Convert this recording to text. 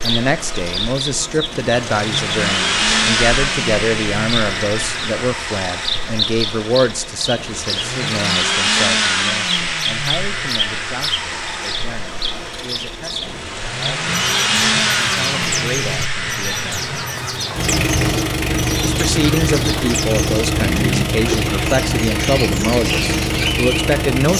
And the next day Moses stripped the dead bodies of their enemies, and gathered together the armor of those that were fled, and gave rewards to such as had signalized themselves in the action, and highly commended Joshua, their general, who was a testament to all of the great actions he had done. These proceedings of the people of those countries occasioned perplexity and trouble to Moses, who expected no